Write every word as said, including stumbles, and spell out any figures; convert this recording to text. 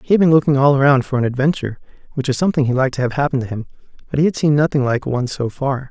He had been looking all around for an adventure, which is something he liked to have happen to him, but he had seen nothing like one so far.